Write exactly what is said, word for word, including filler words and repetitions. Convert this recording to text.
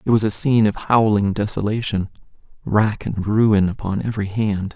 It was a scene of howling desolation, wrack and ruin upon every hand.